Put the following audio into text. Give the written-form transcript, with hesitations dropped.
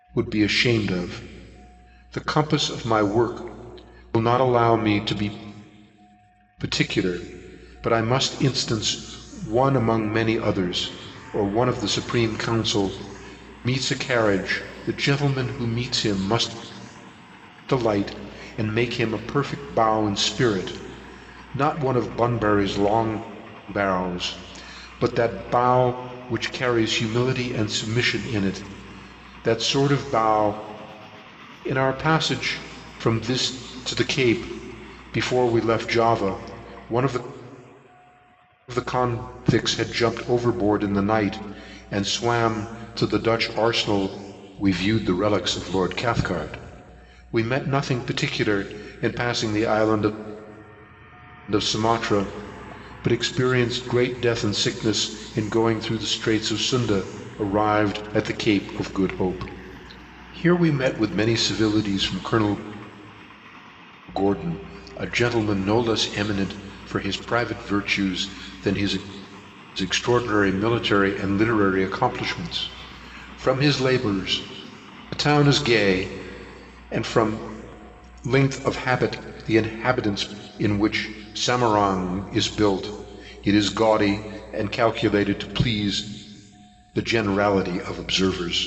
would be ashamed of. The compass of my work will not allow me to be particular, but I must instance one among many others, or one of the Supreme Council meets a carriage, the gentleman who meets him must delight and make him a perfect bow in spirit, not one of Bunbury's long bows, but that bow which carries humility and submission in it, that sort of bow. In our passage from this to the Cape, before we left Java, one of the convicts had jumped overboard in the night and swam to the Dutch arsenal. We viewed the relics of Lord Cathcart. We met nothing particular in passing the island of Sumatra, but experienced great death and sickness in going through the Straits of Sunda, arrived at the Cape of Good Hope. Here we met with many civilities from Colonel Gordon, a gentleman no less eminent for his private virtues than his extraordinary military and literary accomplishments. From his labours, the town is gay, and from length of habit, the inhabitants in which Samarang is built, it is gaudy and calculated to please the generality of observers.